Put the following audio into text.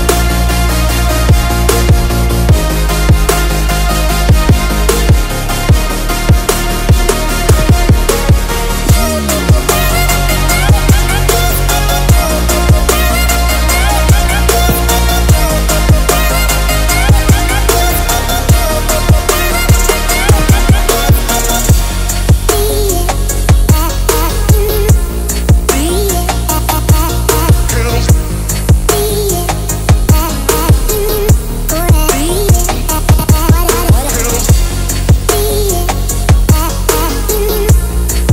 (no speech)